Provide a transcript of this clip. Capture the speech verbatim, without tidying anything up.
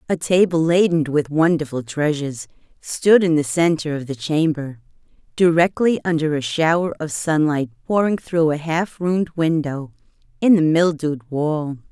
A table laden with wonderful treasures stood in the center of the chamber, directly under a shower of sunlight pouring through a half-ruined window in the mildewed wall.